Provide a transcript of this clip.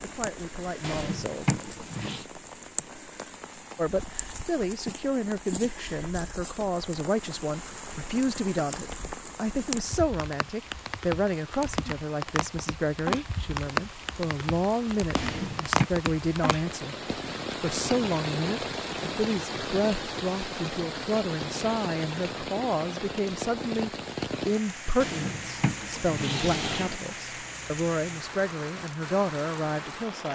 The quietly polite monosode. But Billy, secure in her conviction that her cause was a righteous one, refused to be daunted. I think it was so romantic. They're running across each other like this, Mrs. Gregory, she murmured. For a long minute, Mrs. Gregory did not answer. For so long a minute, that Billy's breath dropped into a fluttering sigh, and her cause became suddenly impertinence, spelled in black capitals. Aurora, Miss Gregory, and her daughter arrived at Hillside.